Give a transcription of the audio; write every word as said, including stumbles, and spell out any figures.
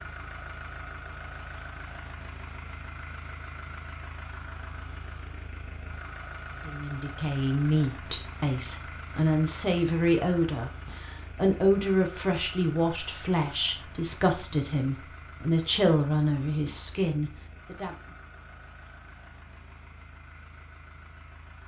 In decaying meat, ice, an unsavory odor. An odor of freshly washed flesh disgusted him, and a chill ran over his skin. The damp